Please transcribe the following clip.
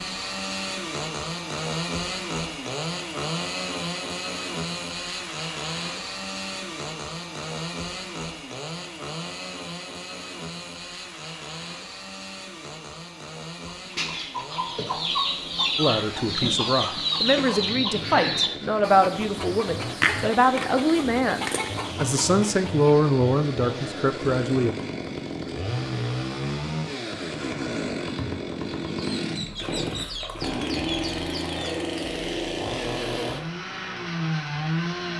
Ladder to a piece of rock. The members agreed to fight, not about a beautiful woman, but about an ugly man. As the sun sank lower and lower and the darkness crept gradually up.